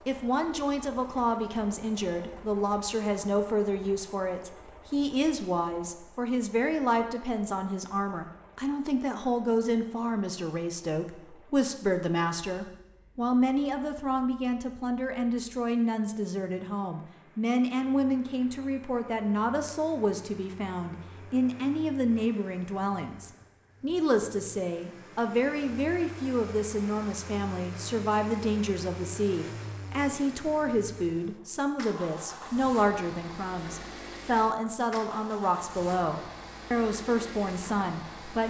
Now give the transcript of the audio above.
If one joint of a claw becomes injured, the lobster has no further use for it. He is wise, for his very life depends on his armor. "I don't think that hole goes in far, Mr. Raystoke," whispered the master, while many of the throng began to plunder and destroy Nun's deserted home. Men and women came to report that not a soul was to be found in any of the neighboring dwellings. Needless to say, a very, very few of this enormous family survived the dangers of the sea. As he tore his food, some of the bits, no larger than crumbs, fell and settled on the rocks below. Pharaoh's firstborn son, but